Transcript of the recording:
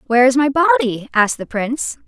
"Where is my body?" asked the prince.